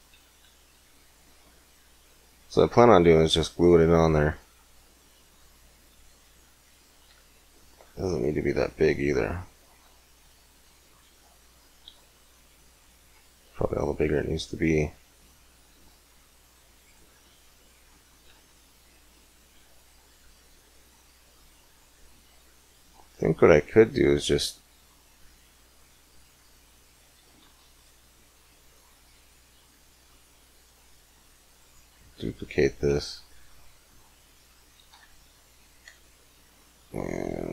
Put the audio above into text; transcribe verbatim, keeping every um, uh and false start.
So what I plan on doing is just gluing it on there. Doesn't need to be that big either. Probably all the bigger it needs to be. I think what I could do is just duplicate this and